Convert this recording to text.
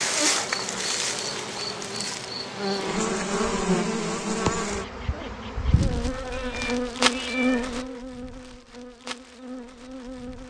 (no speech)